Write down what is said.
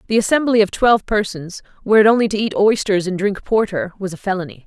The assembly of 12 persons, were it only to eat oysters and drink porter, was a felony.